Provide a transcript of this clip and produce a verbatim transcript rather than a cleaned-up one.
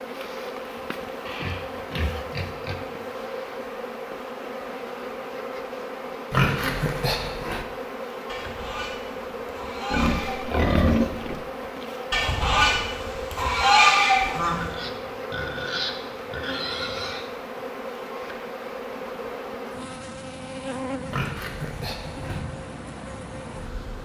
(no speech)